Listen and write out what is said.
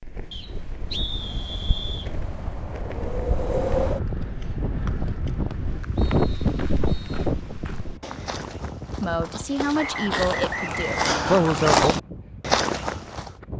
To see how much evil it could do. Oh, was that cool?